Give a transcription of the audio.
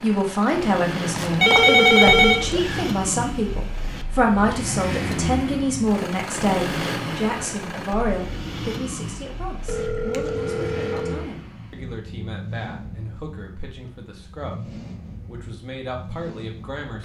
You will find, however, Miss Moon, it would be reckoned a cheap thing by some people, for I might have sold it for 10 guineas more the next day. Jackson of Oriel bid me 60 at once, more than was with me at the time. Regular team at bat, and Hooker pitching for the scrub, which was made up partly of grammar